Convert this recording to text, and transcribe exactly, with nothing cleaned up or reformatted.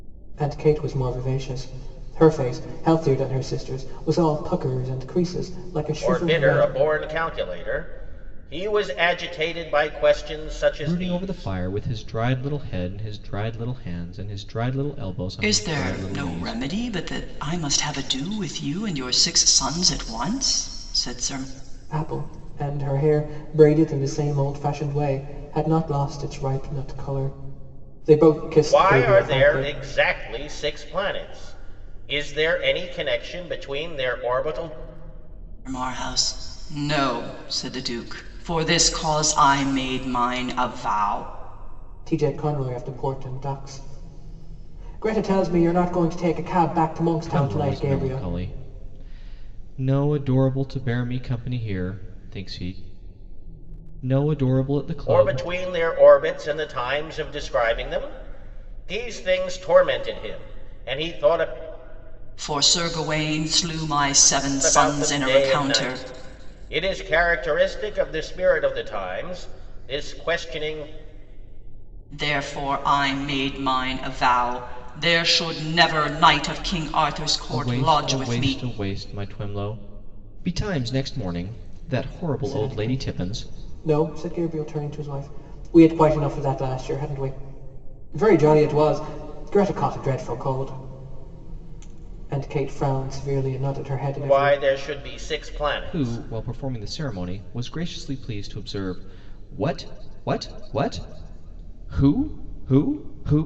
Aunt Kate was more vivacious. Her face, healthier than her sister's, was all puckers and creases, like a shriveled... Or Bitter, a born calculator. He was agitated by questions such as Brooding these. over the fire with his dried little head, his dried little hands, and his dried little elbows on Is his there no knees. remedy but that I must have ado with you and your six sons at once? Said Sir... Apple, and her hair, braided in the same old-fashioned way, had not lost its ripe nut colour. They both kissed... Why are there exactly six planets? Is there any connection between their orbital... Marhouse. No, said the Duke. For this cause I made mine a vow. T J Conroy of the Portland Docks. Greta tells me you're not going to take a cab back to Monkstown tonight, Gabriel. Melancholy. No adorable to bear me company here, thinks he. No adorable at the club. Or between their orbits and the times of describing them. These things tormented him, and he thought of... For Sir Gawain slew my seven sons in a rencounter. It is characteristic of the spirit of the times, this questioning... Therefore I made mine a vow. There should never knight of King Arthur's court waste, lodge with waste, me. A waste, a waste, my Twimlow. Betimes next morning, that horrible old Lady Tippins... No, said Gabriel, turning to his wife. We had quite enough of that last year, hadn't we? Very jolly it was. Greta caught a dreadful cold. And Kate frowned severely and nodded her head in Why there should be six planets. Who, while performing the ceremony, was graciously pleased to observe, What? What? What? Who? Who? Who?